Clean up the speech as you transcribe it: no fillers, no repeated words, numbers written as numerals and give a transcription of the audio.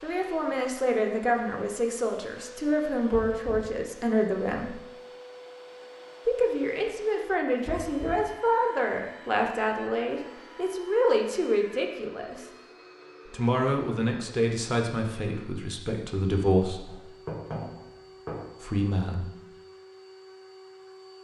3 or 4 minutes later, the governor with 6 soldiers, 2 of whom bore torches, entered the room. "Think of your intimate friend addressing you as father," laughed Adelaide. "It's really too ridiculous." "Tomorrow or the next day decides my fate with respect to the divorce. Free man."